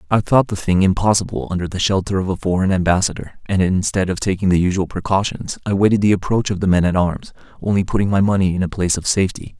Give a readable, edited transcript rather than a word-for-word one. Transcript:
I thought the thing impossible under the shelter of a foreign ambassador, and instead of taking the usual precautions, I waited the approach of the men-at-arms, only putting my money in a place of safety.